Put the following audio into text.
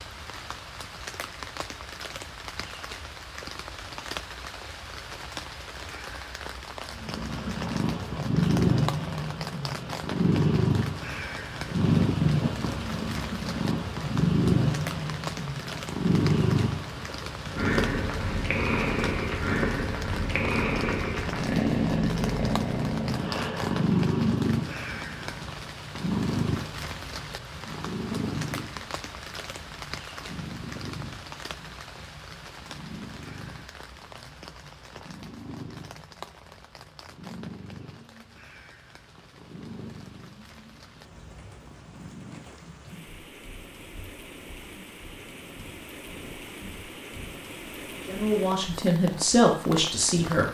General Washington himself wished to see her.